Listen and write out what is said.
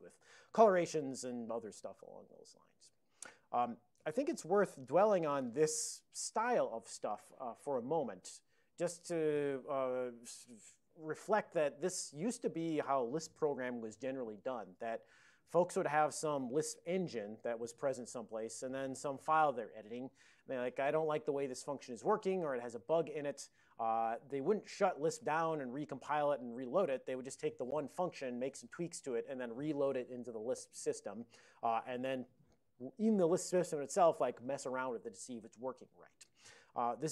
with colorations and other stuff along those lines. I think it's worth dwelling on this style of stuff for a moment, just to reflect that this used to be how Lisp programming was generally done, that folks would have some Lisp engine that was present someplace and then some file they're editing. And they're like, I don't like the way this function is working, or it has a bug in it. They wouldn't shut Lisp down and recompile it and reload it. They would just take the one function, make some tweaks to it, and then reload it into the Lisp system. And then in the Lisp system itself, like mess around with it to see if it's working right. This